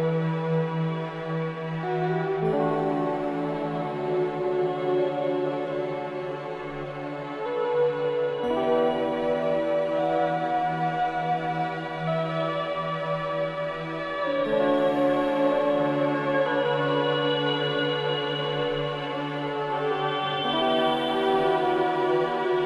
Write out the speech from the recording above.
(no speech)